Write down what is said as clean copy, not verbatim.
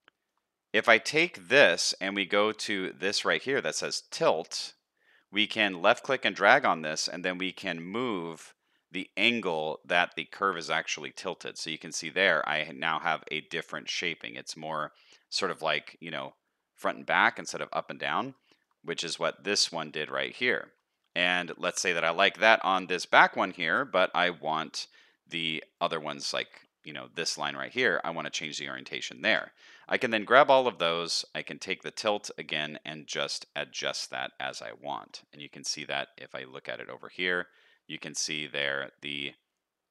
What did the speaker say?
If I take this and we go to this right here that says tilt, we can left click and drag on this, and then we can move the angle that the curve is actually tilted. So you can see there, I now have a different shaping. It's more sort of like, you know, front and back instead of up and down, which is what this one did right here. And let's say that I like that on this back one here, but I want the other ones like, you know, this line right here, I want to change the orientation there. I can then grab all of those. I can take the tilt again and just adjust that as I want. And you can see that if I look at it over here, you can see there the